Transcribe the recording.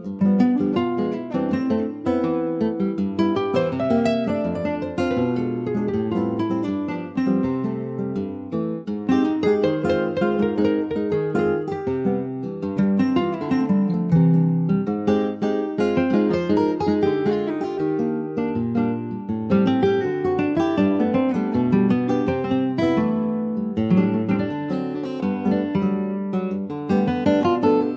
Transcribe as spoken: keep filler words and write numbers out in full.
(no speech)